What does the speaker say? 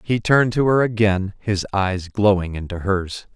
He turned to her again, his eyes glowing into hers.